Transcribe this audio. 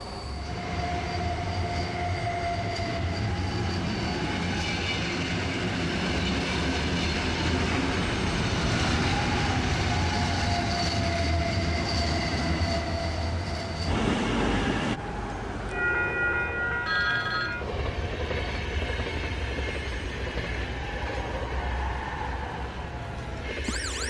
(no speech)